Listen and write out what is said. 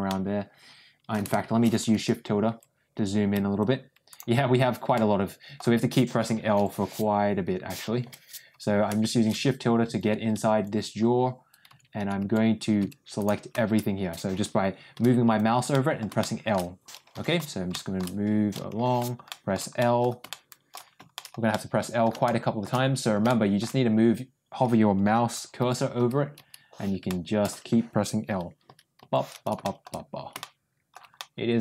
around there. In fact, let me just use Shift Tilde to zoom in a little bit. Yeah, we have quite a lot of, so we have to keep pressing L for quite a bit actually. So I'm just using Shift Tilde to get inside this jaw, and I'm going to select everything here. So just by moving my mouse over it and pressing L. Okay, so I'm just going to move along, press L. We're going to have to press L quite a couple of times. So remember, you just need to hover your mouse cursor over it, and you can just keep pressing L. Bop, bop, bop, bop, bop. It is